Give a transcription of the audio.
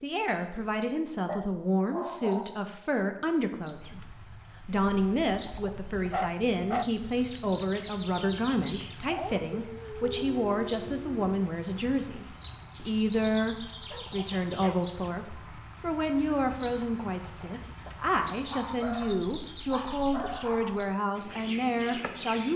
The heir provided himself with a warm suit of fur underclothing. Donning this with the furry side in, he placed over it a rubber garment, tight-fitting, which he wore just as a woman wears a jersey. "Either," returned Oglethorpe, "for when you are frozen quite stiff, I shall send you to a cold storage warehouse, and there shall you